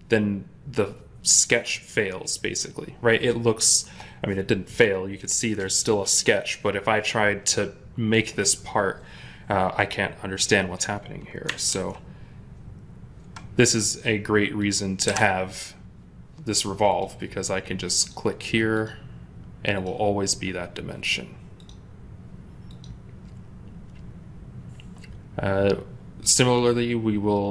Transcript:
then the sketch fails, basically, right? It looks, I mean, it didn't fail. You could see there's still a sketch, but if I tried to make this part, I can't understand what's happening here. So this is a great reason to have this revolve, because I can just click here and it will always be that dimension. Similarly, we will